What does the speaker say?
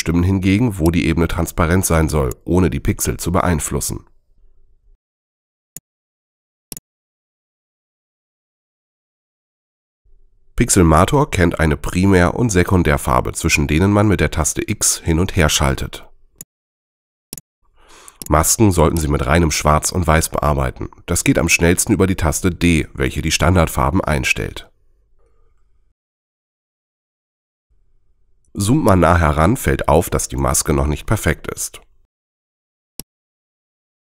bestimmen hingegen, wo die Ebene transparent sein soll, ohne die Pixel zu beeinflussen. Pixelmator kennt eine Primär- und Sekundärfarbe, zwischen denen man mit der Taste X hin und her schaltet. Masken sollten Sie mit reinem Schwarz und Weiß bearbeiten. Das geht am schnellsten über die Taste D, welche die Standardfarben einstellt. Zoomt man nah heran, fällt auf, dass die Maske noch nicht perfekt ist.